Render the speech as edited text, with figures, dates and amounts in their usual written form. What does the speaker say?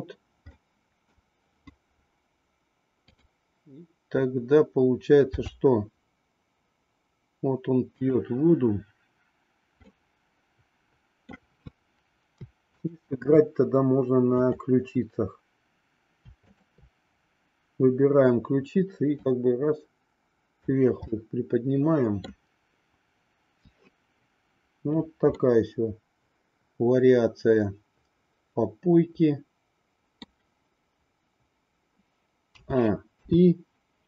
тогда получается, что вот он пьет воду. И сыграть тогда можно на ключицах. Выбираем ключицы и как бы раз сверху приподнимаем. Вот такая еще вариация попойки. И